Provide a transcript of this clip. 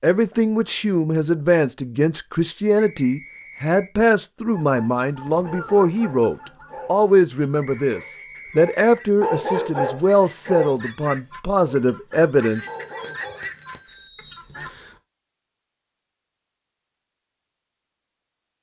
Everything which Hume has advanced against Christianity had passed through my mind long before he wrote. Always remember this, that after a system is well settled upon positive evidence,